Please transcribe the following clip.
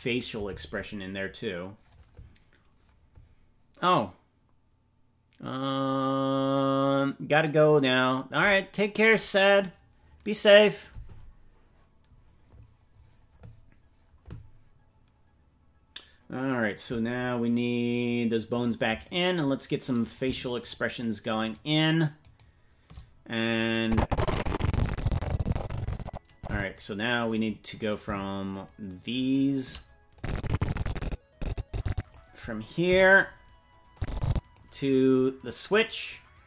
facial expression in there too. Oh. Gotta go now. Alright, take care, Sad. Be safe. Alright, so now we need those bones back in, and let's get some facial expressions going in. And... Alright, so now we need to go from these... from here... to the switch,